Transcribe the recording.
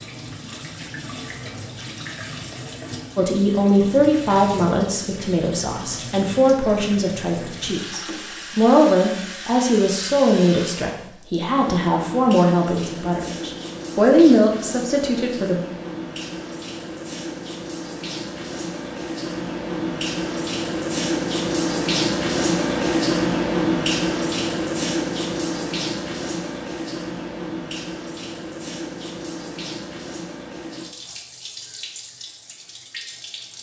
or to eat only 35 mullets with tomato sauce and 4 portions of tripe with cheese. Moreover, as he was so in need of strength, he had to have 4 more helpings of buttermilk. Boiling milk substituted for the